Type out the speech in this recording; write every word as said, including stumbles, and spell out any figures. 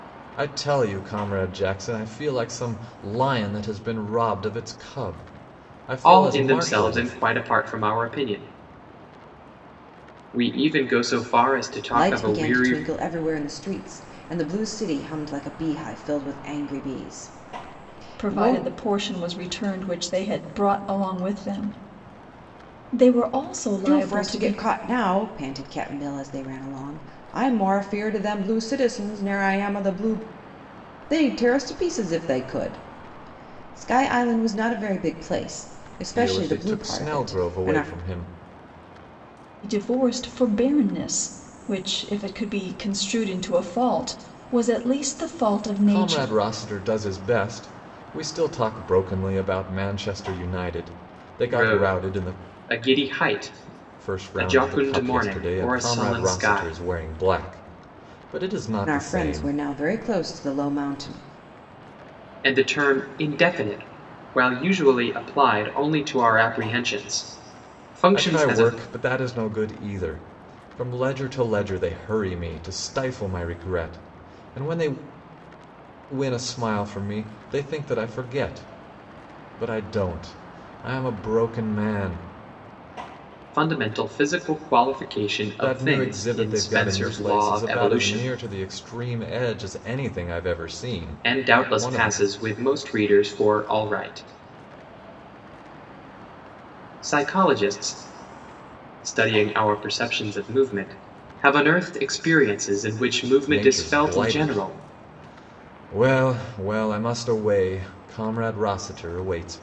I tell you, Comrade Jackson, I feel like some lion that has been robbed of its cub. I feel all in themselves and quite apart from our opinion. We even go so far as to talk Lights of a weary... Lights began to twinkle everywhere in the streets, and the blue city hummed like a beehive filled with angry bees. Provided Whoa. the portion was returned which they had brought along with them. They were also liable Don't for us to, to get be... caught now, panted Captain Bill as they ran along. I'm more afeard of them blue citizens nor I am of the blue... They'd tear us to pieces if they could. Sky Island was not a very big place, especially the blue part of it. Away and from him. Divorced for barrenness, which, if it could be construed into a fault, was at least the fault of nature. Comrade Rossiter does his best. We still talk brokenly about Manchester United. They got Road. routed in the... A giddy height. First round of the cup yesterday, and Comrade Rossiter is wearing black. But it is not the same. Our friends were now very close to the low mountain. And the term indefinite, while usually applied only to our apprehensions, functions as I work, a... but that is no good either. From ledger to ledger they hurry me to stifle my regret. And when they win a smile from me, they think that I forget. But I don't. I am a broken man. Fundamental physical qualification of that new exhibit they've got in your law is about as near to the extreme edge as anything I've ever seen. And doubtless passes with most readers for all right. Psychologists, studying our perceptions of movement, have unearthed experiences in which movement Nature's is felt blighted. in general. Well, well, I must away. Comrade Rossiter awaits me.